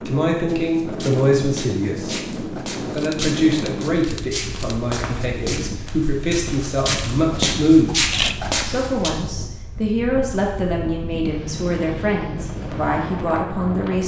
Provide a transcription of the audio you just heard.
To my thinking, the voice was Sidious, and that produced a great effect upon my companions, who professed themselves much moved. So for once the heroes let the Lemnian maidens, who were their friends, pry he brought upon the race